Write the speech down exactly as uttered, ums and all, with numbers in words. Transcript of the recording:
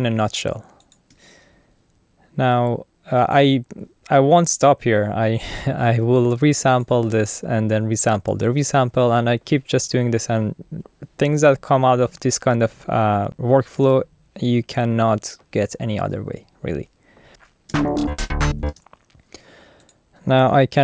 in a nutshell. Now uh, I I won't stop here. I I will resample this and then resample the resample, and I keep just doing this, and things that come out of this kind of uh, workflow you cannot get any other way, really. Now I can